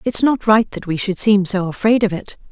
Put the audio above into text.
It's not right that we should seem so afraid of it.